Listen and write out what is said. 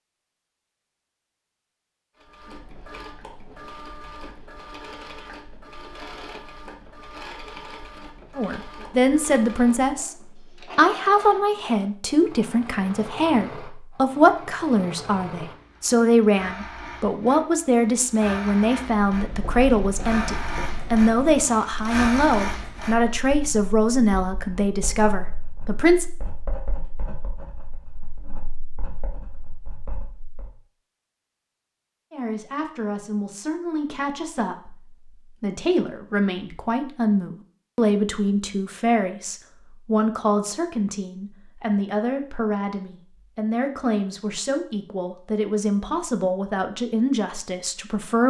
Then said the princess, "I have on my head 2 different kinds of hair. Of what colors are they?" So they ran, but what was their dismay when they found that the cradle was empty, and though they sought high and low, not a trace of Rosanella could they discover. The prince is after us and will certainly catch us up. The tailor remained quite unmoved. Lay between 2 fairies, one called Serpentine and the other Parademy, and their claims were so equal that it was impossible without injustice to prefer